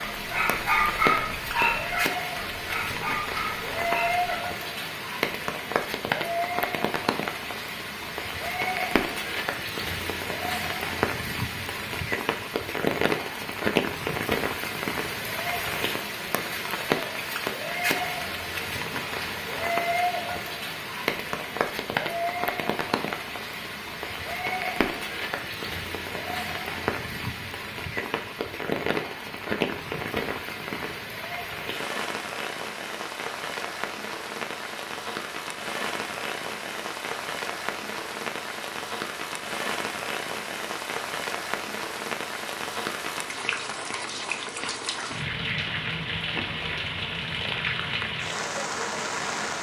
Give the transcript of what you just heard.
(no speech)